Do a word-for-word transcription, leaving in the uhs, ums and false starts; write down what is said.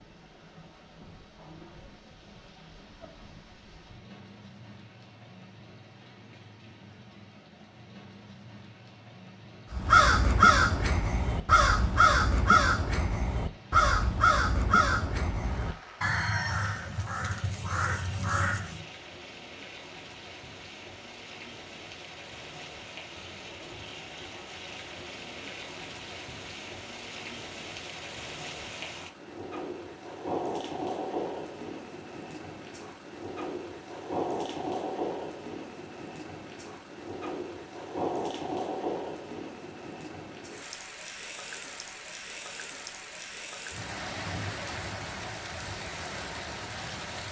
(no speech)